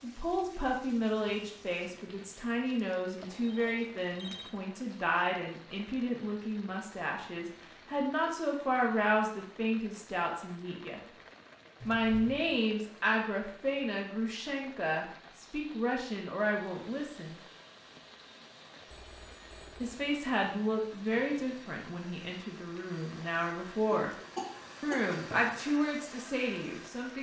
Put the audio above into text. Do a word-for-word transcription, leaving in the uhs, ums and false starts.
Paul's puffy middle-aged face with its tiny nose and two very thin, pointed, dyed, and impudent-looking mustaches had not so far roused the faintest doubts in Mitya. "My name's Agrafena Grushenka. Speak Russian or I won't listen." His face had looked very different when he entered the room an hour before. "Room, I've two words to say to you, something